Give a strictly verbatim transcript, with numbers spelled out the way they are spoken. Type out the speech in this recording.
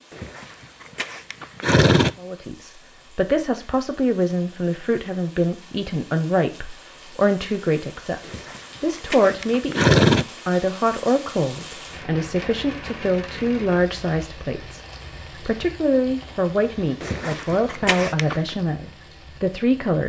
qualities, but this has possibly arisen from the fruit having been eaten unripe, or in too great excess. This tort may be eaten either hot or cold, and is sufficient to fill two large-sized plates, particularly for white meats like boiled fowl à la béchamel. The three colours